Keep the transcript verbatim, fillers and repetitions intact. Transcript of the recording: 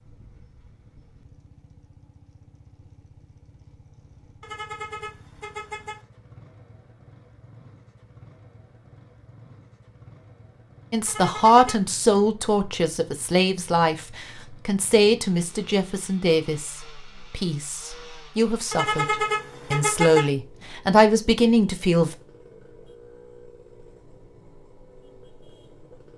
Against the heart and soul tortures of a slave's life, can say to Mister Jefferson Davis, "Peace, you have suffered," and slowly, and I was beginning to feel